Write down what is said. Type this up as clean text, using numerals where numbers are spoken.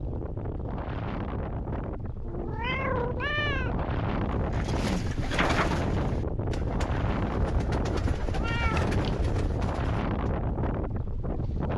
(no speech)